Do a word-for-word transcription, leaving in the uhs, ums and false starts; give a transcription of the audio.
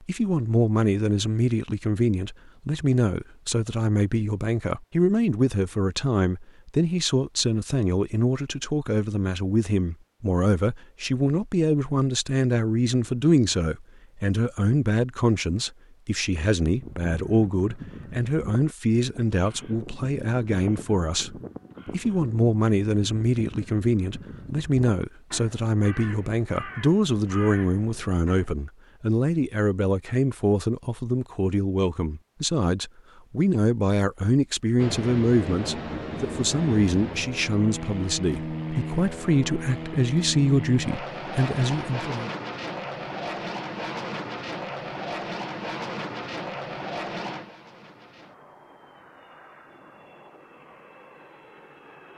If you want more money than is immediately convenient, let me know, so that I may be your banker." He remained with her for a time. Then he sought Sir Nathaniel in order to talk over the matter with him. Moreover, she will not be able to understand our reason for doing so, and her own bad conscience, if she has any, bad or good, and her own fears and doubts will play our game for us. If you want more money than is immediately convenient, let me know, so that I may be your banker." Doors of the drawing-room were thrown open, and Lady Arabella came forth and offered them cordial welcome. Besides, we know by our own experience of her movements that for some reason she shuns publicity. Be quite free to act as you see your duty, and as you incline.